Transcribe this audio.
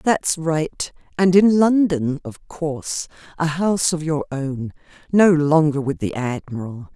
That's right. And in London, of course, a house of your own, no longer with the Admiral.